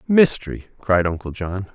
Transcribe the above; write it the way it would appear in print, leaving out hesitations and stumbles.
"Mystery!" cried Uncle John.